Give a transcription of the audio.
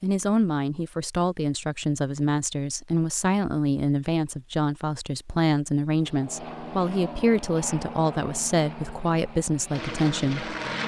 In his own mind, he forestalled the instructions of his masters and was silently in advance of John Foster's plans and arrangements, while he appeared to listen to all that was said with quiet businesslike attention.